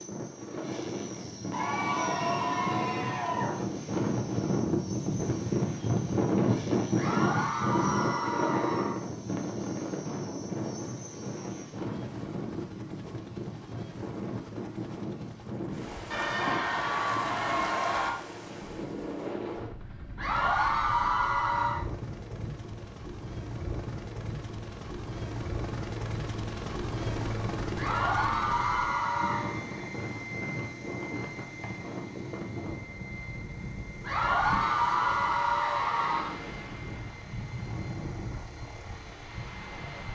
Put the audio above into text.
(no speech)